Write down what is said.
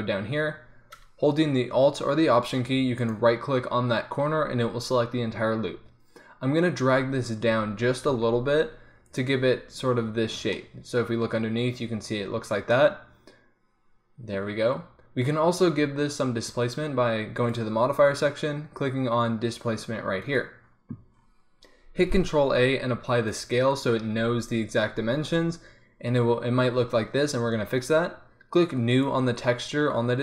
Down here, holding the Alt or the Option key, you can right click on that corner and it will select the entire loop. I'm going to drag this down just a little bit to give it sort of this shape. So if we look underneath, you can see it looks like that. There we go. We can also give this some displacement by going to the modifier section, clicking on displacement right here. Hit Control A and apply the scale so it knows the exact dimensions, and it might look like this, and we're going to fix that. Click New on the texture on the